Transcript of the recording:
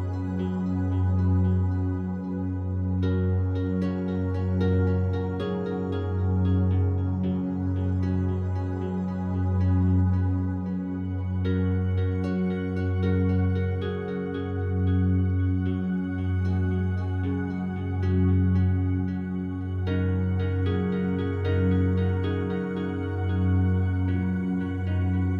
(no speech)